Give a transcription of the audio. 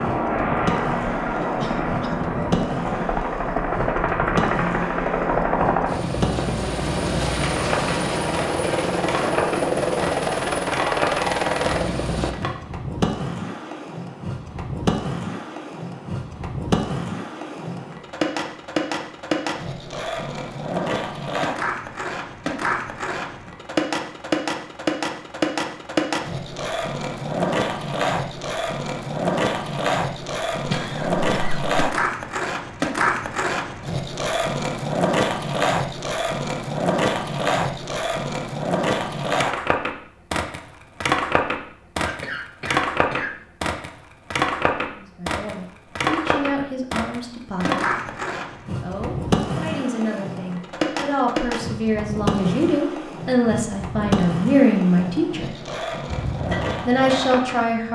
As long as you do, unless I find I'm mirroring my teacher. Then I shall try